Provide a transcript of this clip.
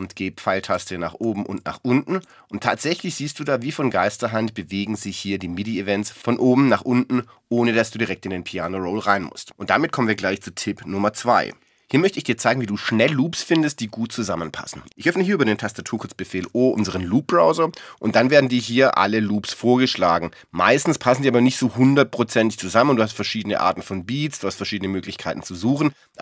und gebe Pfeiltaste nach oben und nach unten. Und tatsächlich siehst du da, wie von Geisterhand bewegen sich hier die MIDI-Events von oben nach unten, ohne dass du direkt in den Piano-Roll rein musst. Und damit kommen wir gleich zu Tipp Nummer 2. Hier möchte ich dir zeigen, wie du schnell Loops findest, die gut zusammenpassen. Ich öffne hier über den Tastaturkurzbefehl O unseren Loop-Browser und dann werden dir hier alle Loops vorgeschlagen. Meistens passen die aber nicht so 100%ig zusammen und du hast verschiedene Arten von Beats, du hast verschiedene Möglichkeiten zu suchen.